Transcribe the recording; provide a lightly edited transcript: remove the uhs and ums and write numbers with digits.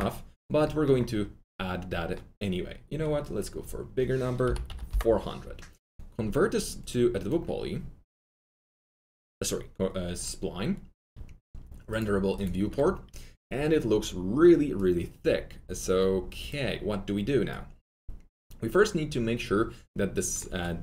enough, but we're going to add that anyway. You know what? Let's go for a bigger number, 400. Convert this to a double poly. Spline. Renderable in viewport. And it looks really, really thick. So, okay, what do we do now? We first need to make sure that this